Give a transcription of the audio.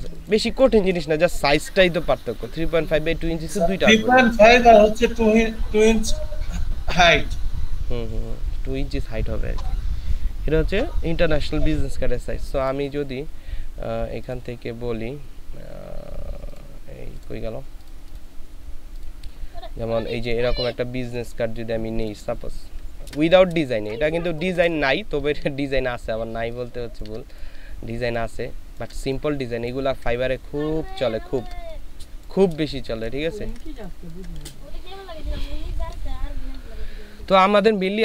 বেশি কঠিন জিনিস না, জাস্ট সাইজটাই তো পার্থক্য। 3.5 বাই 2 ইঞ্চি দুইটা 3.5 আর হচ্ছে 2 ইঞ্চ হাইট। 2 ইঞ্চি হাইট হবে আর কি। এটা হচ্ছে ইন্টারন্যাশনাল বিজনেস কার্ডের সাইজ। সো আমি যদি এখান থেকে বলি এই কই গেল, যেমন এই যে এরকম একটা বিজনেস কার্ড যদি আমি নেই সাপোজ উইদাউট ডিজাইন, এটা কিন্তু ডিজাইন নাই, তবে এটা ডিজাইন আছে, আবার নাই বলতে হচ্ছে ভুল, ডিজাইন আছে বাট সিম্পল ডিজাইন। এগুলা ফাইবারে খুব চলে, খুব বেশি চলে, ঠিক আছে। তো আমাদের মেইনলি